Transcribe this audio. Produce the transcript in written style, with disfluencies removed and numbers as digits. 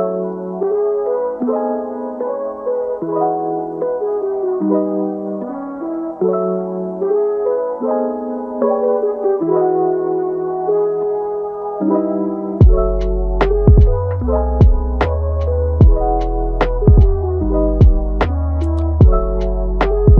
(no speech)